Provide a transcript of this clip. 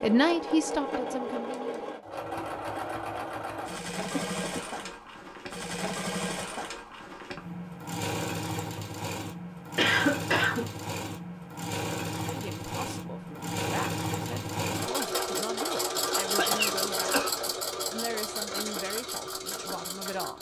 At night, he stopped at some convenience. Impossible for me to do that. Everything goes down. And there is something very faulty at the bottom of it all.